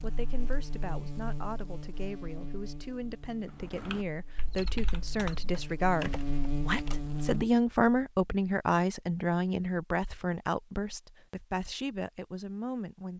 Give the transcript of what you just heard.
What they conversed about was not audible to Gabriel, who was too independent to get near, though too concerned to disregard. "What?" said the young farmer, opening her eyes and drawing in her breath for an outburst. With Bathsheba it was a moment when